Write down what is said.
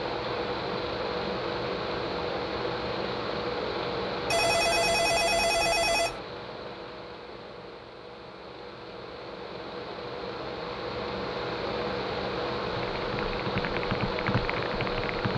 (no speech)